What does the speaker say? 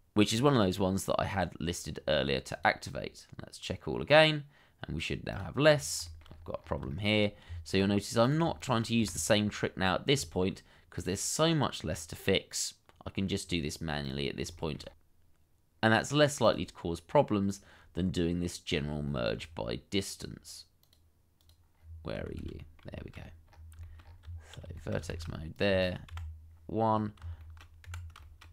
which is one of those ones that I had listed earlier to activate. Let's check all again, and we should now have less. I've got a problem here. So you'll notice I'm not trying to use the same trick now at this point because there's so much less to fix. I can just do this manually at this point. And that's less likely to cause problems than doing this general merge by distance. Where are you? There we go. So vertex mode there. 1.